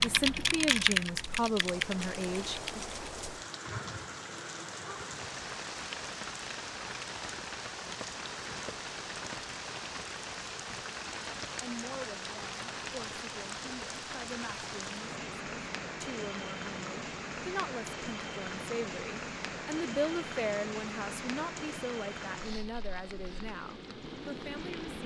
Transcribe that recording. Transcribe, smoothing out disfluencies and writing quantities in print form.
The sympathy of Jane was probably from her age. And more of them were superintended by the masculine uses, 2 or more only, but not less plentiful and savory, and the bill of fare in one house would not be so like that in another as it is now, for family